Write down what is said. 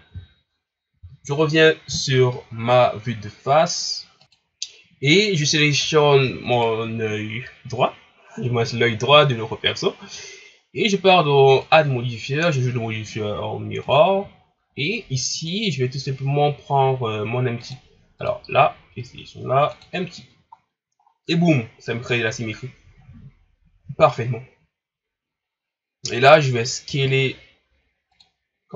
Je reviens sur ma vue de face et je sélectionne mon œil droit, du moins l'œil droit de notre perso, et je pars dans Add modifier, je joue le modifieur en mirror, et ici je vais tout simplement prendre mon empty. Alors là, je sélectionne là, empty, et boum, ça me crée la symétrie parfaitement. Et là, je vais scaler